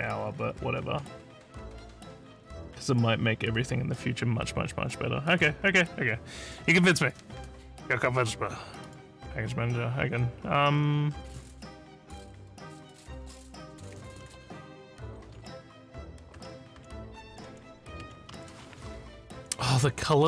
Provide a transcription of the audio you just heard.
hour, but whatever. Because it might make everything in the future much better. Okay. You convinced me. You're convinced me. Package manager, I can, Oh, the color